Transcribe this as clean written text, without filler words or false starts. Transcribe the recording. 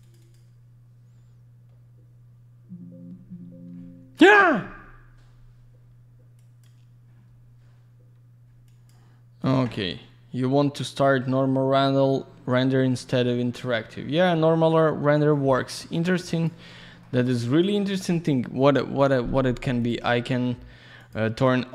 Ja! Okay, you want to start normal render instead of interactive. Yeah, normal render works. Interesting. That is really interesting thing. What it can be. I can turn